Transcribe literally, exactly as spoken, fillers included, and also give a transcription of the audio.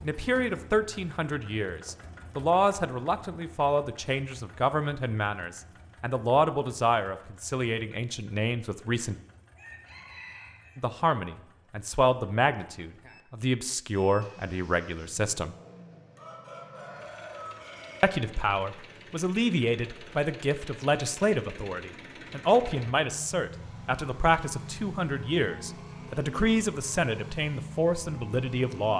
In a period of thirteen hundred years, the laws had reluctantly followed the changes of government and manners, and the laudable desire of conciliating ancient names with recent the harmony and swelled the magnitude of the obscure and irregular system. Executive power was alleviated by the gift of legislative authority, and Ulpian might assert, after the practice of two hundred years, that the decrees of the Senate obtained the force and validity of law.